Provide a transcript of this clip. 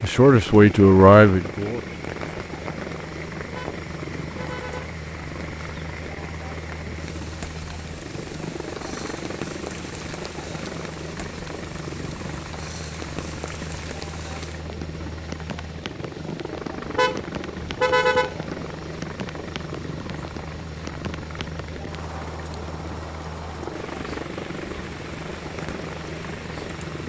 The shortest way to arrive at Gore.